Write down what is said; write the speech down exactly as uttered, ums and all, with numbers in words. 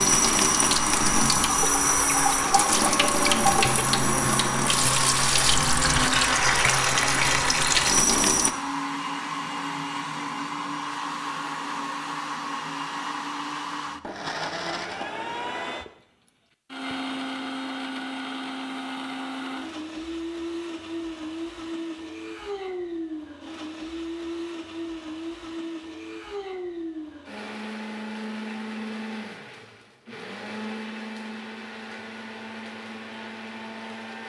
(no speech)